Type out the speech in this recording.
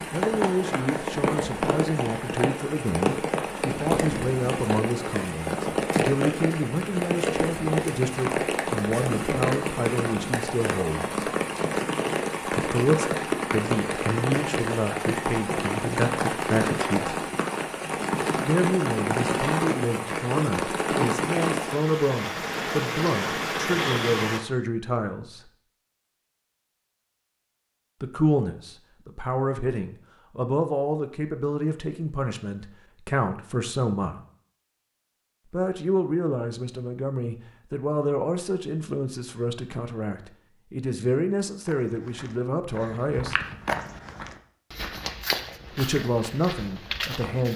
Having always shown surprising aptitude for the game, he fought his way up among his comrades until he became the recognized champion of the district and won the proud title which he still holds. Afterwards, the enemy should not be paid for that gratitude. There he lay with his finger drawn up and his hands thrown abroad, the blood trickling over the surgery tiles. The coolness, the power of hitting, above all the capability of taking punishment, count for so much. But you will realize, Mr. Montgomery, that while there are such influences for us to counteract, it is very necessary that we should live up to our highest, which had lost nothing at the hands